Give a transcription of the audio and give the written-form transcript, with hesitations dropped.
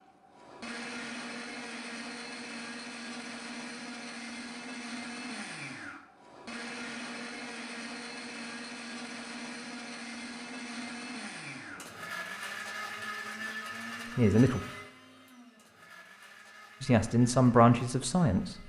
Here's a little enthusiast in some branches of science.